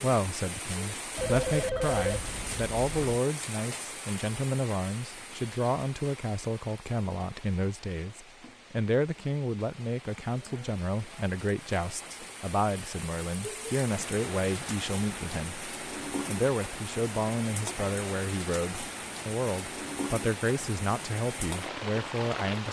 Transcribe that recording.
Well, said the king, let make a cry, that all the lords, knights, and gentlemen of arms should draw unto a castle called Camelot in those days, and there the king would let make a council general and a great jousts. Abide, said Merlin, here in a straight way ye shall meet with him. And therewith he showed Balin and his brother where he rode the world. But their grace is not to help you, wherefore I am the